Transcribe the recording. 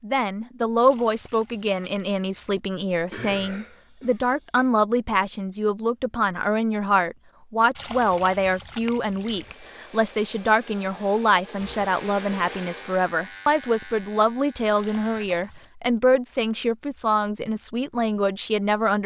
Then the low voice spoke again in Annie's sleeping ear, saying, "The dark, unlovely passions you have looked upon are in your heart. Watch well why they are few and weak, lest they should darken your whole life and shut out love and happiness forever." Flies whispered lovely tales in her ear, and birds sang cheerful songs in a sweet language she had never understood.